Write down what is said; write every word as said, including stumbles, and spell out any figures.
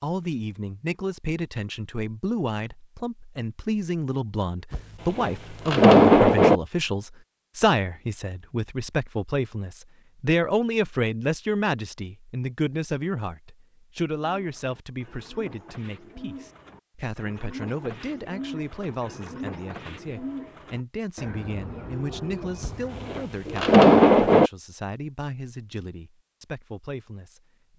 All the evening Nicholas paid attention to a blue-eyed, plump and pleasing little blonde, the wife of one of the provincial officials. "Sire," he said, with respectful playfulness, "they are only afraid lest your Majesty, in the goodness of your heart, should allow yourself to be persuaded to make peace." Catherine Petronova did actually play valses and the Effancier, and dancing began, in which Nicholas still further captivated the provincial society by his agility. Respectful playfulness.